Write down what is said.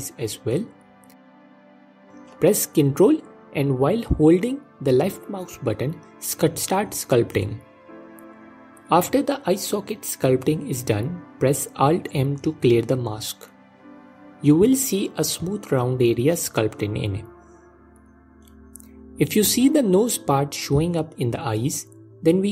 as well. Press Ctrl and while holding the left mouse button, start sculpting. After the eye socket sculpting is done, press Alt M to clear the mask. You will see a smooth round area sculpted in it. If you see the nose part showing up in the eyes, then we